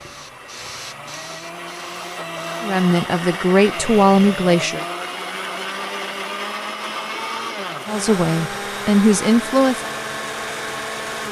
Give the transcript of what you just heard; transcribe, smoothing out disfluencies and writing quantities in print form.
Remnant of the Great Tuolumne Glacier falls away, and whose influence